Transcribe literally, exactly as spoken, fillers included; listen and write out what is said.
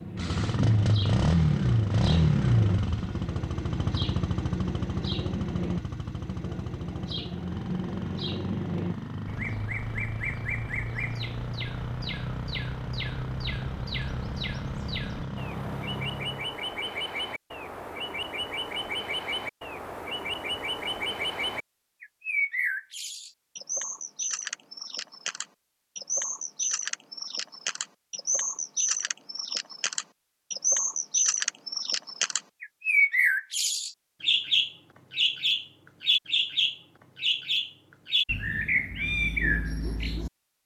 (no speech)